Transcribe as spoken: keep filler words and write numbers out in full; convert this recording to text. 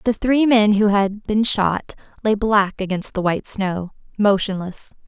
The three men who had been shot lay black against the white snow, motionless.